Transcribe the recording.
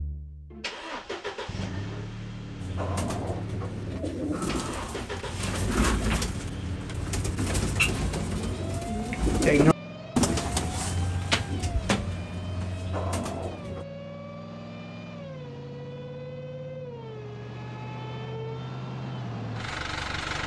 (no speech)